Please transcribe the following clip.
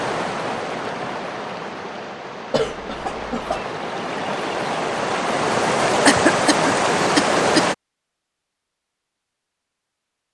(no speech)